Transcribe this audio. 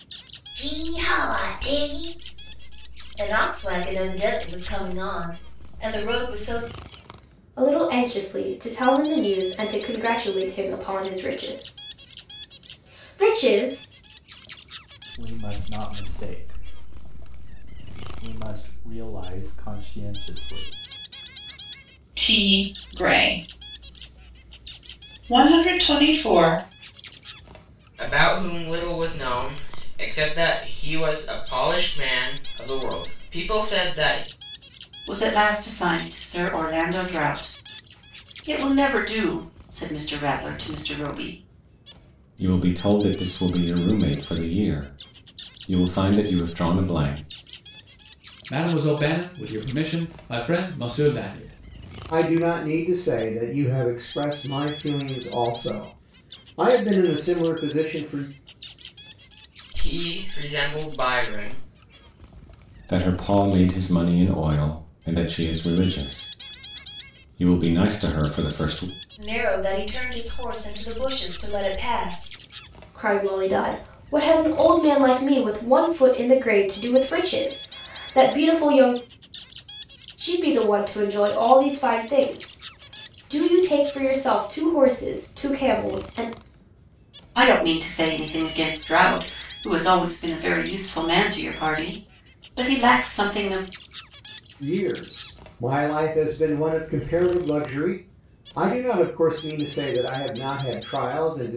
Gee-haw, Diggy. An ox wagon evidently was coming on, and the road was so... A little anxiously to tell him the news and to congratulate him upon his riches. Riches? We must not mistake. We must realize conscientiously. T. Gray. 124. About whom little was known, except that he was a polished man of the world. People said that was at last assigned to Sir Orlando Drought. It will never do, said Mr. Rattler to Mr. Roby. You will be told that this will be your roommate for the year. You will find that you have drawn a blank. Mademoiselle Bannon, with your permission, my friend, Monsieur Lanyard. I do not need to say that you have expressed my feelings also. I have been in a similar position for... He resembled Byron. That her pa made his money in oil, and that she is religious. You will be nice to her for the first week. Narrow that he turned his horse into the bushes to let it pass, cried Wally Dodd. What has an old man like me with 1 foot in the grave to do with riches? That beautiful young... She'd be the one to enjoy all these fine things. Do you take for yourself 2 horses, 2 camels, and... I don't mean to say anything against Drought, who has always been a very useful man to your party, but he lacks something of... Years. My life has been one of comparative luxury. I do not, of course, mean to say that I have not had trials and